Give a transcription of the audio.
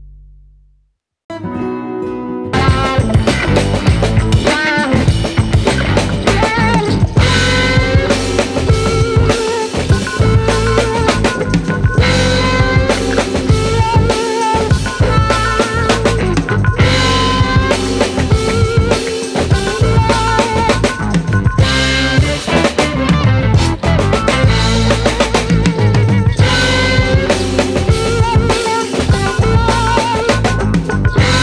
(no speech)